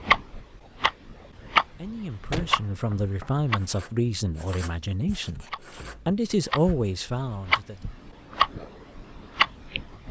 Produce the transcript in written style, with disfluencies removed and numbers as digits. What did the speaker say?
Any impression from the refinements of reason or imagination, and it is always found that